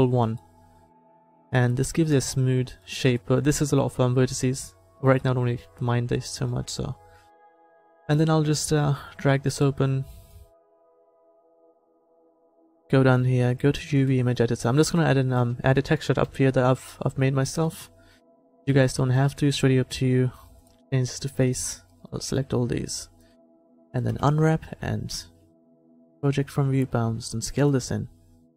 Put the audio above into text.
1, and this gives you a smooth shape. This is a lot of vertices. Right now I don't really mind this so much, so. And then I'll just drag this open, go down here, go to UV image editor. I'm just gonna add a texture up here that I've made myself. You guys don't have to, it's really up to you. Change this to face. I'll select all these, and then unwrap and project from view, bounce, and scale this in.